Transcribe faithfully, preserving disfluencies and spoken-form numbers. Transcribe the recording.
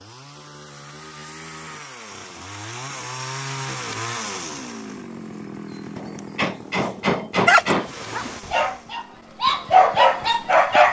(no speech)